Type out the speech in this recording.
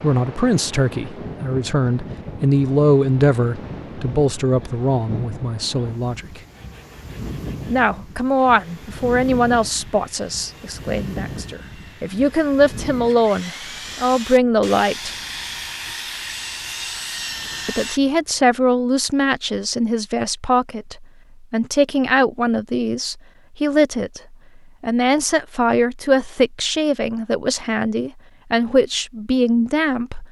"You're not a prince, Turkey," I returned, in the low endeavor to bolster up the wrong with my silly logic. "Now, come on, before anyone else spots us," exclaimed Baxter. "If you can lift him alone, I'll bring the light." But he had several loose matches in his vest pocket, and taking out one of these, he lit it, and then set fire to a thick shaving that was handy, and which, being damp,